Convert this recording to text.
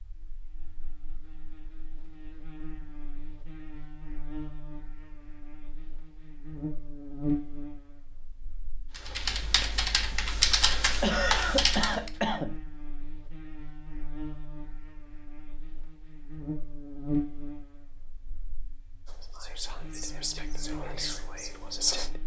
I didn't expect this one to explain, was it?